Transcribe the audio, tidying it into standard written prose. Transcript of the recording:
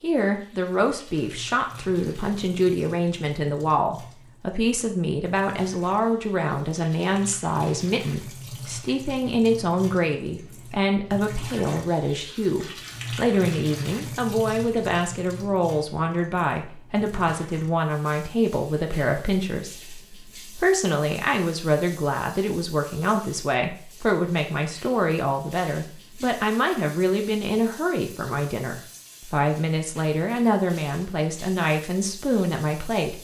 Here, the roast beef shot through the Punch and Judy arrangement in the wall, a piece of meat about as large around as a man's-size mitten, steeping in its own gravy, and of a pale reddish hue. Later in the evening, a boy with a basket of rolls wandered by and deposited one on my table with a pair of pincers. Personally, I was rather glad that it was working out this way, for it would make my story all the better, but I might have really been in a hurry for my dinner. 5 minutes later, another man placed a knife and spoon at my plate,